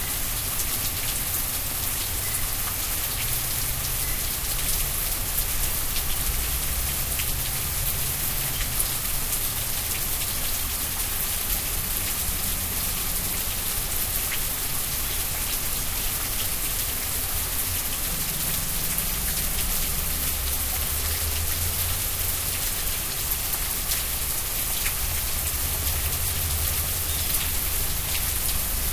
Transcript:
(no speech)